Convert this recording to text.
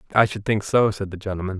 "I should think so," said the gentleman.